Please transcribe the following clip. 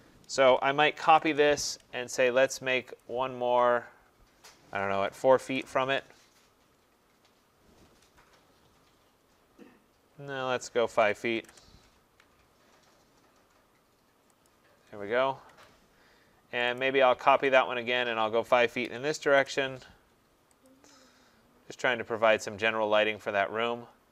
So I might copy this and say, let's make one more, I don't know, at 4 feet from it. No, let's go 5 feet. There we go. And maybe I'll copy that one again and I'll go 5 feet in this direction. Just trying to provide some general lighting for that room.